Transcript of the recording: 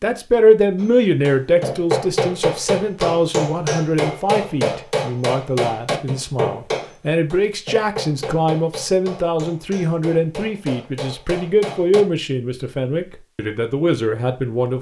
That's better than millionaire Dexter's distance of 7,105 feet, remarked the lad with a smile. And it breaks Jackson's climb of 7,303 feet, which is pretty good for your machine, Mr. Fenwick. That the Wizard had been one of